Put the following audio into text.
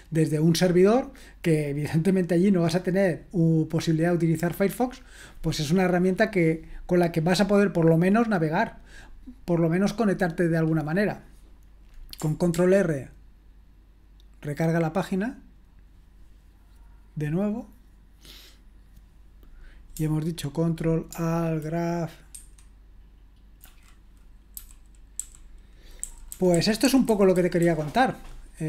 desde un servidor, que evidentemente allí no vas a tener posibilidad de utilizar Firefox, pues es una herramienta con la que vas a poder por lo menos navegar, por lo menos conectarte de alguna manera. Con control R recarga la página de nuevo y hemos dicho control alt graph. Pues esto es un poco lo que te quería contar.